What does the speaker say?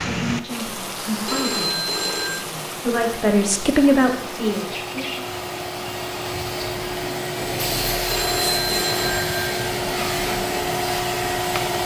Who likes better skipping about fields?